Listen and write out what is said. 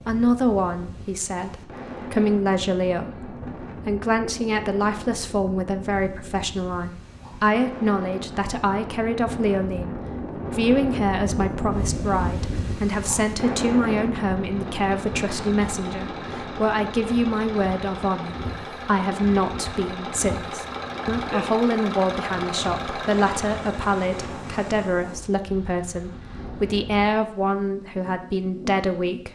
"Another one," he said, coming leisurely up, and glancing at the lifeless form with a very professional eye. I acknowledge that I carried off Leoline, viewing her as my promised bride, and have sent her to my own home in the care of a trusty messenger, where I give you my word of honour, I have not been since." A hole in the wall behind the shop, the latter a pallid, cadaverous-looking person, with the air of one who had been dead a week,